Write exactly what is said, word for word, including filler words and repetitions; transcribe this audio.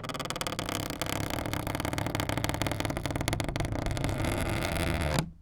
(no speech)